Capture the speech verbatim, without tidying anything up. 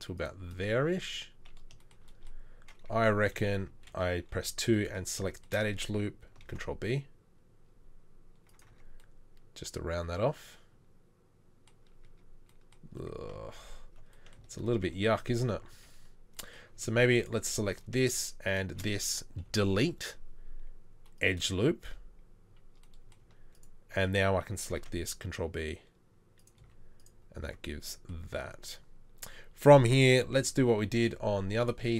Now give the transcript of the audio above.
to about there-ish. I reckon I press two and select that edge loop, Control B, just to round that off. Ugh. It's a little bit yuck, isn't it? So maybe let's select this and this, delete edge loop. And now I can select this, Control B. And that gives that. From here, let's do what we did on the other piece.